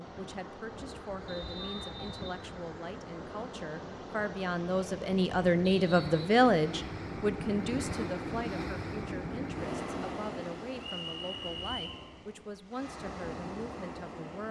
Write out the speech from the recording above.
which had purchased for her the means of intellectual light and culture far beyond those of any other native of the village, would conduce to the flight of her future interests above and away from the local life, which was once to her the movement of the world.